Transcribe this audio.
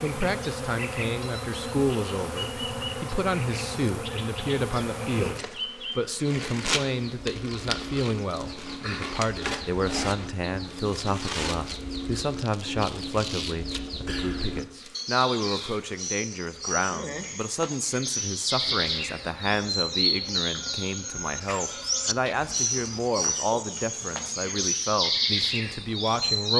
When practice time came after school was over, he put on his suit and appeared upon the field, but soon complained that he was not feeling well and departed. They were a sun-tanned, philosophical lot, who sometimes shot reflectively at the blue pickets. Now we were approaching dangerous ground, but a sudden sense of his sufferings at the hands of the ignorant came to my help, and I asked to hear more with all the deference I really felt. He seemed to be watching